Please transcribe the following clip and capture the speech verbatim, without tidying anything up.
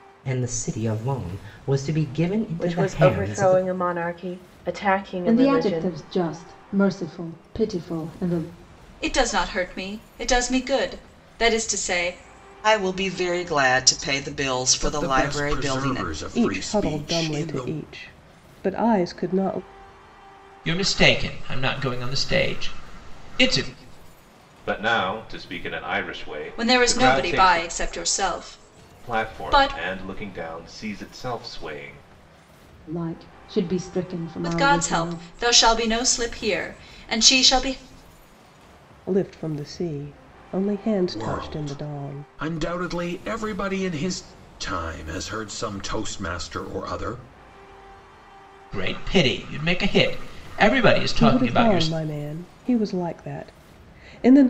and the city of Rome was to be given into Which the was hands overthrowing of the... a monarchy, attacking a and religion. And the adjectives just, merciful, pitiful, and the... It does not hurt me. It does me good. That is to say, I will be very glad to pay the bills for the, the library building. Each huddled dumbly to the... each, but eyes could not... You're mistaken. I'm not going on the stage. It's a... But now, to speak in an Irish way... When there is the nobody by except yourself. Platform but... and looking down sees itself swaying. Light should be stricken from With our God's help, there shall be no slip here, and she shall be... Lift from the sea. Only hands World. touched in the dawn. Undoubtedly, everybody in his time has heard some toastmaster or other. Great pity. You'd make a hit. Everybody is talking about your... my man. He was like that. And then